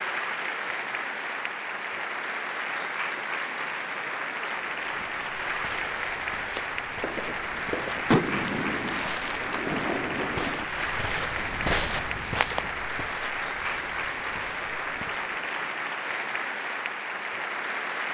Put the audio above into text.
(no speech)